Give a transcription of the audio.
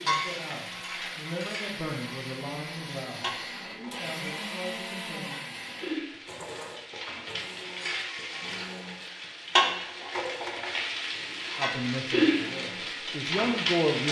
Remember that burning was a long while. Up in the midst of this young Gore